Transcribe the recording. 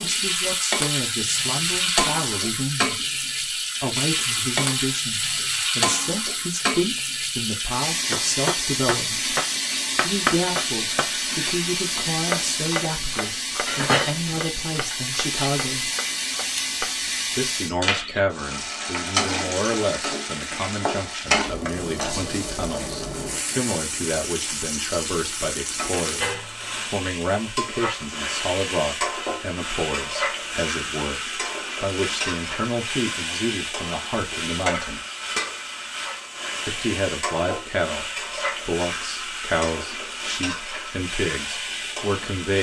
Let's see what's there. The slumbering flower within him. Awaken his ambition and set his feet in the path of self-development. He is doubtful if he would acquire so rapidly into any other place than Chicago. This enormous cavern is neither more or less than a common junction of nearly 20 tunnels, similar to that which had been traversed by the explorers, forming ramifications in solid rock and the pores, as it were, by which the internal heat exuded from the heart of the mountain. 50 head of live cattle, bullocks, cows, sheep, and pigs were conveyed